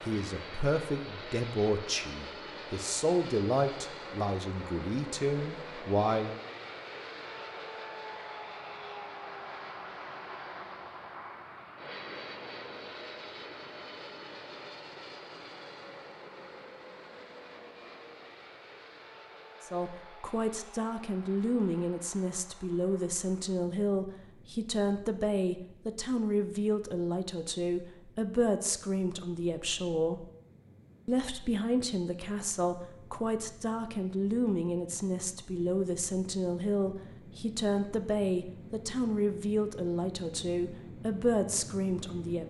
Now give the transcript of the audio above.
He is a perfect debauchee. His sole delight lies in good eating, wine, So, quite dark and looming in its nest below the sentinel hill, he turned the bay, the town revealed a light or two, a bird screamed on the ebb shore. Left behind him the castle, quite dark and looming in its nest below the sentinel hill, he turned the bay, the town revealed a light or two, a bird screamed on the ebb.